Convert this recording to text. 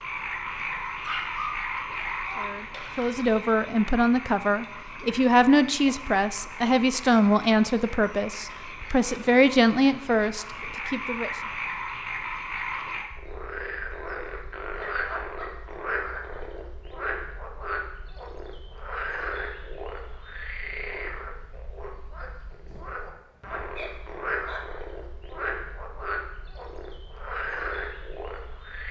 Close it over and put on the cover. If you have no cheese press, a heavy stone will answer the purpose. Press it very gently at first to keep the rich.